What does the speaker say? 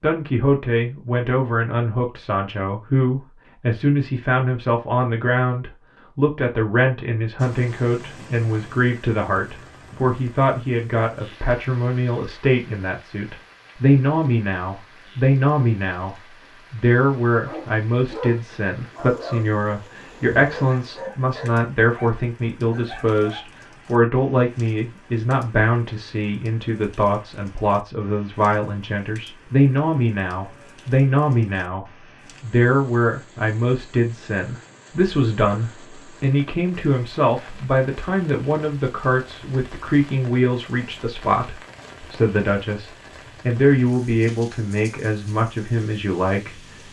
Don Quixote went over and unhooked Sancho, who, as soon as he found himself on the ground, looked at the rent in his hunting coat and was grieved to the heart, for he thought he had got a patrimonial estate in that suit. "They gnaw me now, they gnaw me now, there where I most did sin. But, Señora, your excellence must not therefore think me ill-disposed, for a dolt like me is not bound to see into the thoughts and plots of those vile enchanters. They gnaw me now, they gnaw me now, there where I most did sin." This was done, and he came to himself by the time that one of the carts with the creaking wheels reached the spot, said the Duchess, "and there you will be able to make as much of him as you like,